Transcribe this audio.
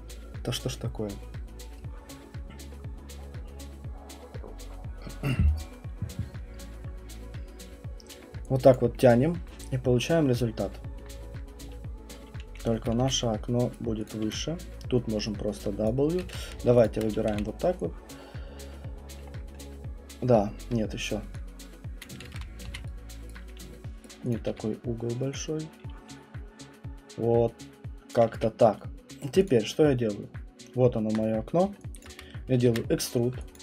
Да что ж такое? Вот так вот тянем и получаем результат. Только наше окно будет выше. Тут можем просто W. Давайте выбираем вот так вот. Да, нет, еще не такой угол большой. Вот как-то так. Теперь что я делаю? Вот оно мое окно. Я делаю экструд.